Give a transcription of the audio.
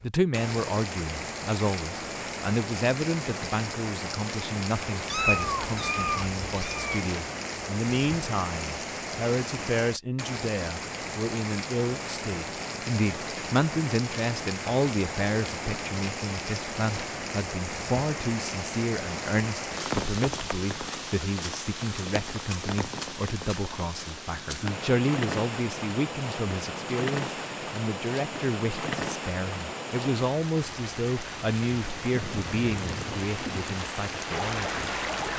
The two men were arguing, as always, and it was evident that the banker was accomplishing nothing by this constant new white studio. In the meantime, Herod's affairs in Judea were in an ill state. Indeed, Manton's interest in all the affairs of picture-making at this plant had been far too sincere and earnest to permit the belief that he was seeking to wreck the company or to double-cross his backers. Charlie was obviously weakened from his experience, and the director wished to spare him. It was almost as though a new fearful being was created within sight of the onlooker.